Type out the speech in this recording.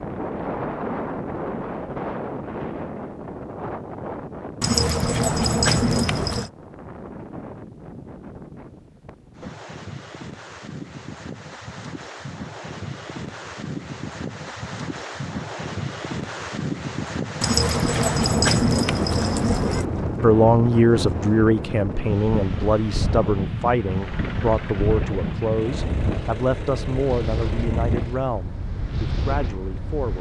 Her long years of dreary campaigning and bloody, stubborn fighting brought the war to a close, have left us more than a reunited realm, moved gradually forward